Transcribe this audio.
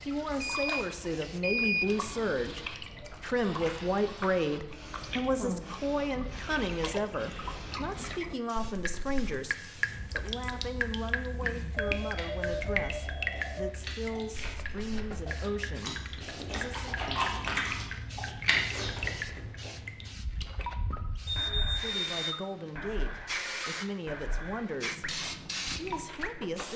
She wore a sailor suit of navy blue serge, trimmed with white braid, and was as coy and cunning as ever, not speaking often to strangers, but laughing and running away to her mother when addressed, with its hills, streams, and ocean. City by the Golden Gate, with many of its wonders, she is happiest